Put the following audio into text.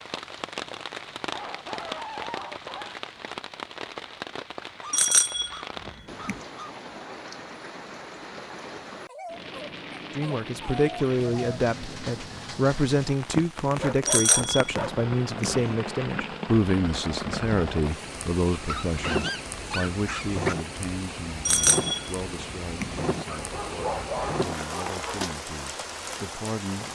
DreamWorks is particularly adept at representing two contradictory conceptions by means of the same mixed image. Proving the sincerity of those professions by which he had obtained and well described himself the pardon